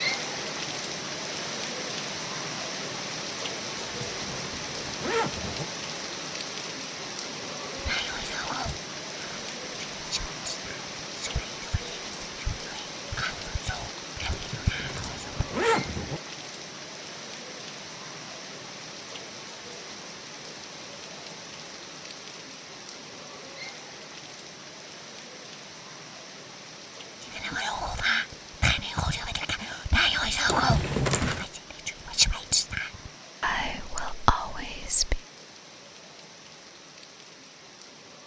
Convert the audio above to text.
I will always be